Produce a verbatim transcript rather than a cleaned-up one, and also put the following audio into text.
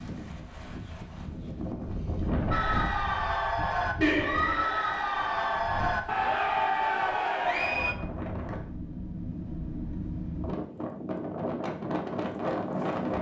(no speech)